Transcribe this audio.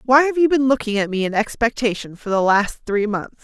Why have you been looking at me in expectation for the last 3 months?